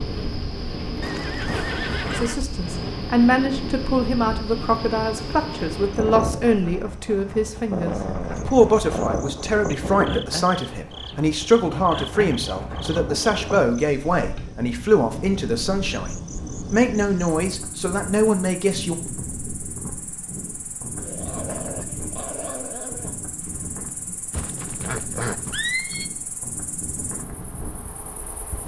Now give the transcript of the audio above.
assistance and managed to pull him out of the crocodile's clutches with the loss only of 2 of his fingers. Poor Butterfly was terribly frightened at the sight of him, and he struggled hard to free himself so that the sash bow gave way and he flew off into the sunshine. Make no noise so that no one may guess your...